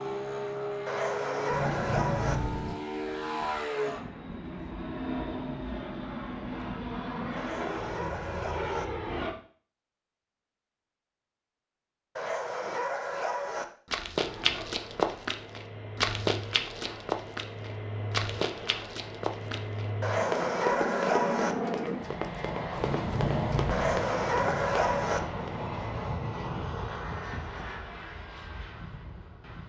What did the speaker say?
(no speech)